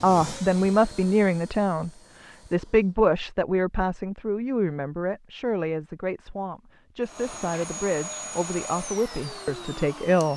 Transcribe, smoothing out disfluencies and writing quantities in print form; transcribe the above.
Ah, then we must be nearing the town. This big bush that we are passing through, you remember it, surely, as the great swamp, just this side of the bridge, over the Ossawippi, to take ill.